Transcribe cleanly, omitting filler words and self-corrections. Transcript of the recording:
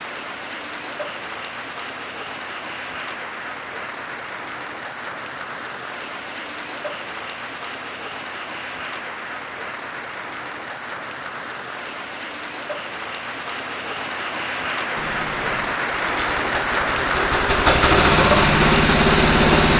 (no speech)